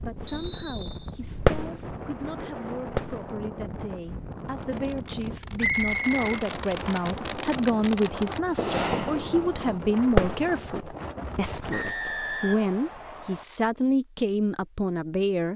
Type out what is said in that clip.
But somehow his spells could not have worked properly that day, as the bear chief did not know that Red Mouth had gone with his master, or he would have been more careful. Desperate, when he suddenly came upon a bear